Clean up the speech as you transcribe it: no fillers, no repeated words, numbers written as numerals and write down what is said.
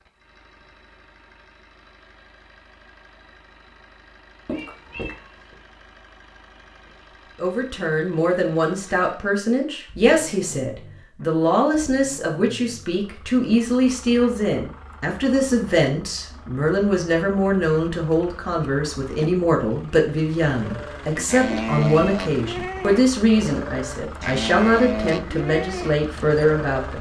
Overturn more than one stout personage? Yes, he said. The lawlessness of which you speak too easily steals in. After this event, Merlin was never more known to hold converse with any mortal but Viviane, except on one occasion. For this reason, I said, I shall not attempt to legislate further about them.